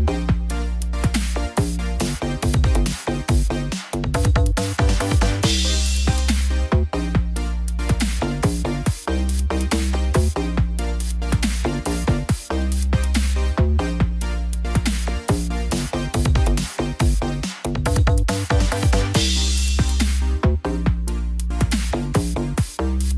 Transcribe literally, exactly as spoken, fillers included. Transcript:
(no speech)